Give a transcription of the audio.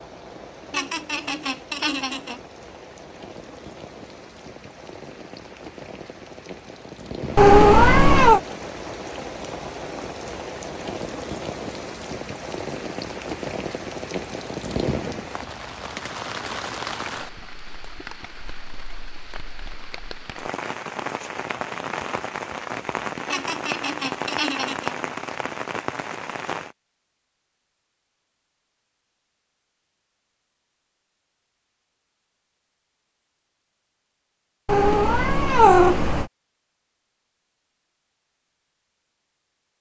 (no speech)